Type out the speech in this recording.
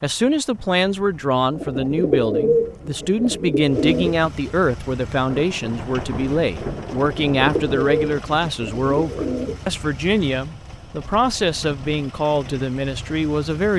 As soon as the plans were drawn for the new building, the students began digging out the earth where the foundations were to be laid, working after the regular classes were over. West Virginia, the process of being called to the ministry was a very